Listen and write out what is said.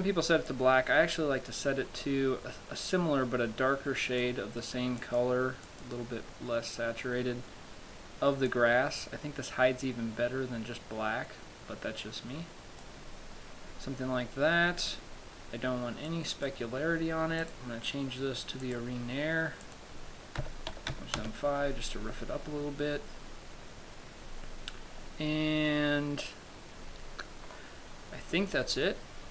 People set it to black. I actually like to set it to a similar but a darker shade of the same color, a little bit less saturated, of the grass. I think this hides even better than just black, but that's just me. Something like that. I don't want any specularity on it. I'm going to change this to the Arenair. M5 just to rough it up a little bit. And I think that's it.